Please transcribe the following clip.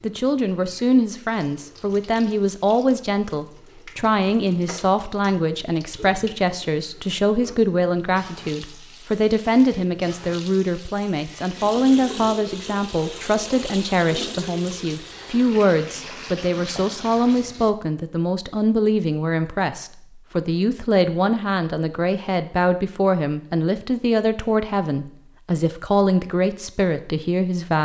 The children were soon his friends, for with them he was always gentle, trying in his soft language and expressive gestures to show his goodwill and gratitude, for they defended him against their ruder playmates, and following their father's example, trusted and cherished the homeless youth. Few words, but they were so solemnly spoken that the most unbelieving were impressed, for the youth laid one hand on the grey head bowed before him and lifted the other toward heaven, as if calling the Great Spirit to hear his vow.